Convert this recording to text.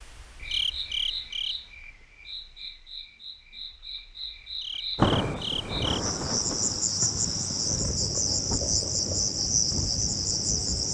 (no speech)